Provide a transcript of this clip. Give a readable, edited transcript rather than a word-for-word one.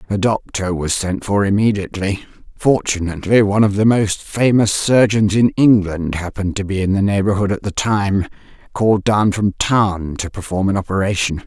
A doctor was sent for immediately. Fortunately, one of the most famous surgeons in England happened to be in the neighbourhood at the time, called down from town to perform an operation.